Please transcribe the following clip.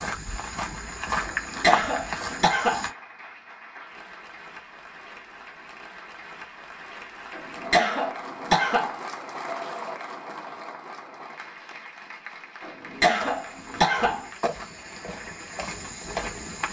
(no speech)